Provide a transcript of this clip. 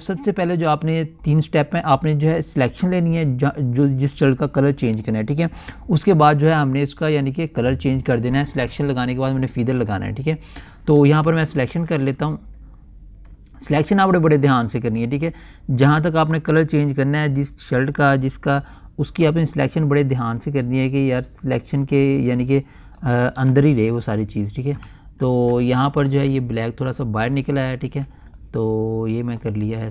सबसे पहले जो आपने 3 स्टेप हैं, आपने जो है सिलेक्शन लेनी है, जो जिस शर्ट का कलर चेंज करना है, ठीक है। उसके बाद जो है हमने इसका यानी कि कलर चेंज कर देना है। सिलेक्शन लगाने के बाद मैंने फीदर लगाना है, ठीक है। तो यहाँ पर मैं सिलेक्शन कर लेता हूँ। सिलेक्शन आपने बड़े ध्यान से करनी है, ठीक है। जहाँ तक आपने कलर चेंज करना है जिस शर्ट का जिसका, उसकी आपने सिलेक्शन बड़े ध्यान से करनी है कि यार सिलेक्शन के यानी कि अंदर ही रहे वो सारी चीज़, ठीक है। तो यहाँ पर जो है ये ब्लैक थोड़ा सा बाहर निकल आया, ठीक है। तो ये मैं कर लिया है